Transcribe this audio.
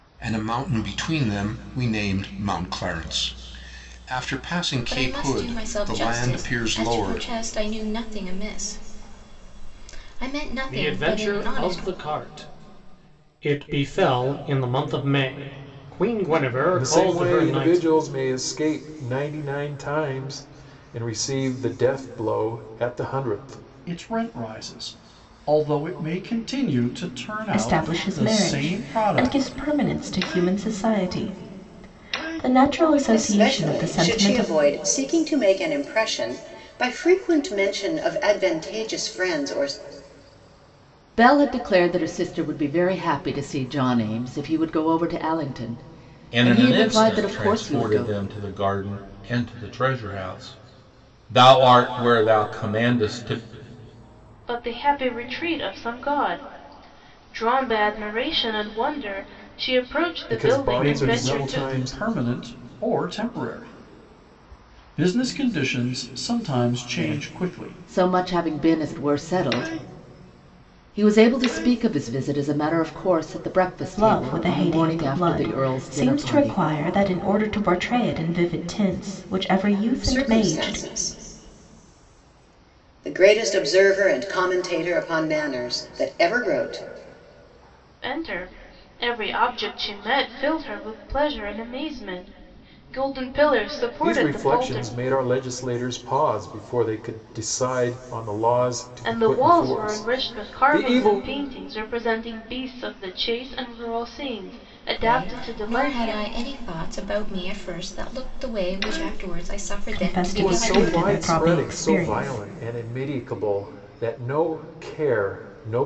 and a mountain between them we named Mount Clarence. After passing Cape Hood, the land appears lower. Protest I knew nothing amiss. I meant nothing. The Adventure of the Cart. It befell in the month of May. Queen Guinevere called to her knights. Individuals may escape 99 times and receive the death blow at the 100th. Its rent rises, although it may continue to turn out establishes the same product and gives permanence to human society. The natural association of the sentiment should she avoid seeking to make an impression by frequent mention of advantageous friends or... Belle had declared that her sister would be very happy to see John Ames if he would go over to Allington. And he replied that of course he would go. Them to the garden and to the treasure house. Thou art where thou commandest to... But the happy retreat of some god. Drawn by admiration and wonder, she approached the building and ventured to... permanent or temporary. Business conditions sometimes change quickly. So much having been, as it were, settled, he was able to speak of his visit as a matter of course at the breakfast table with the morning after the Earl's dinner party. Seems to require that in order to portray it in vivid tints, which every youth and maid... The greatest observer and commentator upon manners that ever wrote. Enter. Every object she met filled her with pleasure and amazement. Golden pillars supported the reflections made our legislators pause before they could decide on the laws to and the walls were enriched with carvings and paintings representing beasts of the chase and rural scenes, adapted to delight. Nor had I any thoughts about me at first that looked the way which afterwards I suffered them to be. It was so widespread, so violent and immedicable that no care, no